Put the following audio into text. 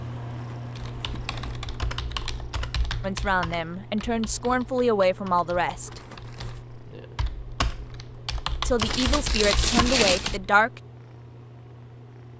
went round them and turned scornfully away from all the rest. Yeah. Till the evil spirits turned away to the dark